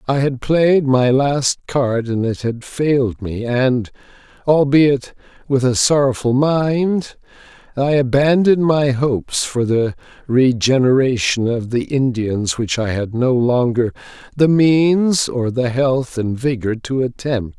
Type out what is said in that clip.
I had played my last card, and it had failed me, and, albeit with a sorrowful mind, I abandoned my hopes for the regeneration of the Indians which I had no longer the means or the health and vigor to attempt.